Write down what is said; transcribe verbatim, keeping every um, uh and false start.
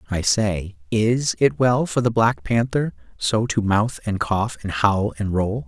I say, is it well for the Black Panther so to mouth and cough and howl and roll?